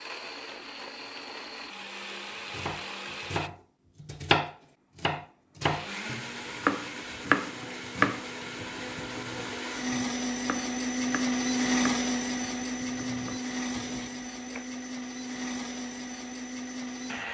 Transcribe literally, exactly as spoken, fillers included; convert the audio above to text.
(no speech)